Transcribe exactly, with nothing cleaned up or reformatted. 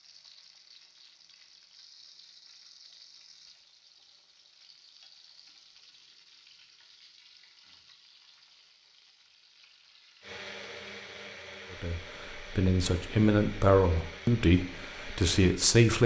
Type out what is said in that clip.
been in such imminent peril duty to see it safely